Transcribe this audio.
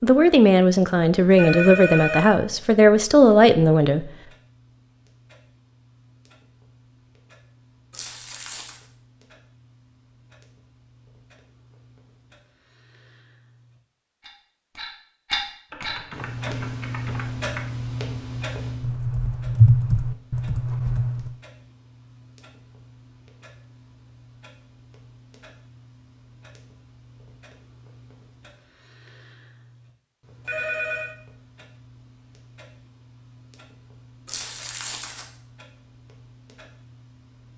The worthy man was inclined to ring and deliver them at the house, for there was still a light in the window.